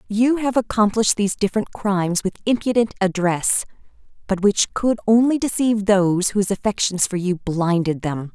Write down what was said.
You have accomplished these different crimes with impudent address, but which could only deceive those whose affections for you blinded them.